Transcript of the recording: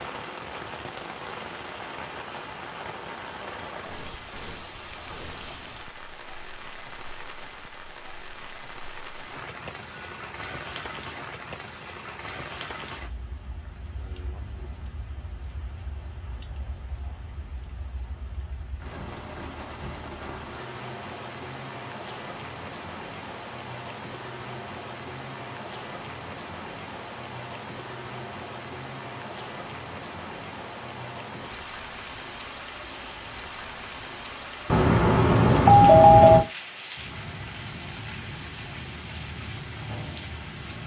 (no speech)